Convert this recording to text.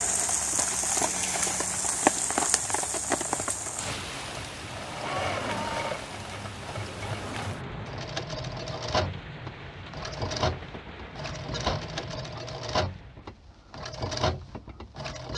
(no speech)